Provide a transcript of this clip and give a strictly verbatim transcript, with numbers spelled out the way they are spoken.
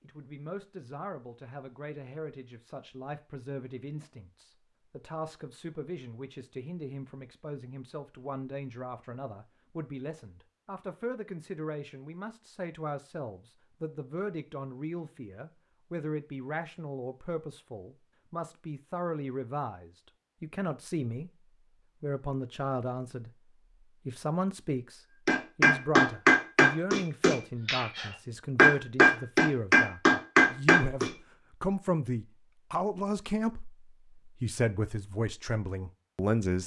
it would be most desirable to have a greater heritage of such life-preservative instincts. The task of supervision, which is to hinder him from exposing himself to one danger after another, would be lessened. After further consideration, we must say to ourselves that the verdict on real fear, whether it be rational or purposeful, must be thoroughly revised. "You cannot see me?" Whereupon the child answered, "If someone speaks, it is brighter. The yearning felt in darkness is converted into the fear of darkness." "You have come from the outlaws' camp?" he said with his voice trembling. Lenses